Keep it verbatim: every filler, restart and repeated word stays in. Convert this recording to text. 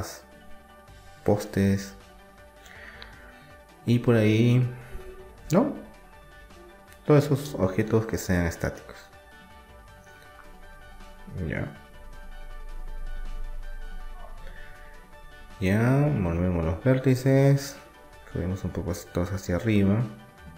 postes y por ahí, ¿no? Todos esos objetos que sean estáticos. Ya. Ya, movemos los vértices, subimos un poco todos hacia arriba.